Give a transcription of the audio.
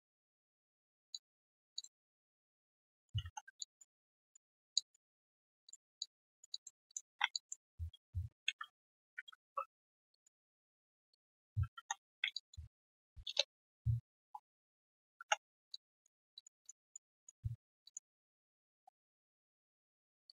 (no speech)